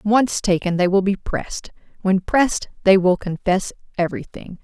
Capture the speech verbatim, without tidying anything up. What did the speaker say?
Once taken, they will be pressed. When pressed, they will confess everything.